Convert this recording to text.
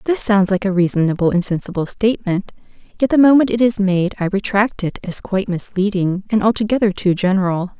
This sounds like a reasonable and sensible statement, yet the moment it is made, I retract it as quite misleading and altogether too general.